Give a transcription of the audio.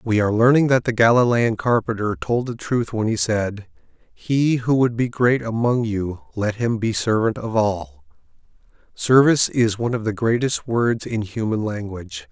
We are learning that the Galilean carpenter told the truth when he said, "He who would be great among you, let him be servant of all." Service is one of the greatest words in human language.